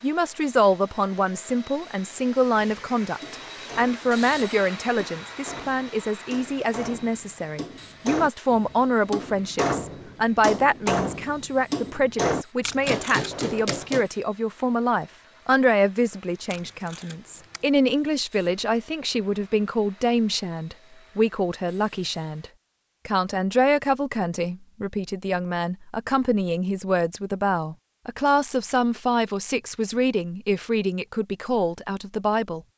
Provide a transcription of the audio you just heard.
You must resolve upon one simple and single line of conduct. And for a man of your intelligence, this plan is as easy as it is necessary. You must form honorable friendships, and by that means counteract the prejudice which may attach to the obscurity of your former life. Andrea visibly changed countenance. In an English village, I think she would have been called Dame Shand. We called her Lucky Shand. Count Andrea Cavalcanti, repeated the young man, accompanying his words with a bow. A class of some 5 or 6 was reading, if reading it could be called, out of the Bible.